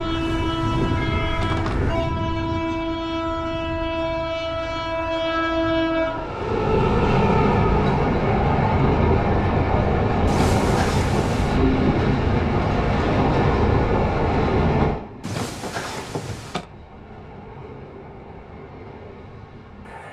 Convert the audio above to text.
(no speech)